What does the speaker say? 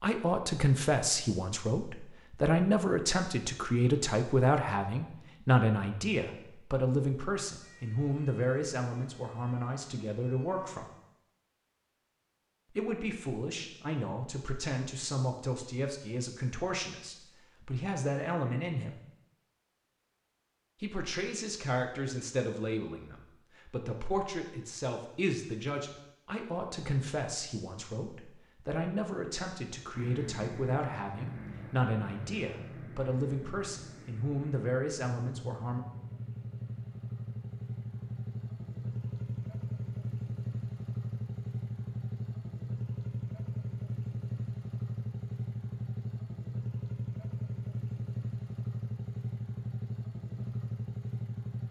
"I ought to confess," he once wrote, "that I never attempted to create a type without having, not an idea, but a living person in whom the various elements were harmonized together to work from." It would be foolish, I know, to pretend to sum up Dostoevsky as a contortionist, but he has that element in him. He portrays his characters instead of labeling them, but the portrait itself is the judgment. "I ought to confess," he once wrote, "that I never attempted to create a type without having, not an idea, but a living person in whom the various elements were harmonized."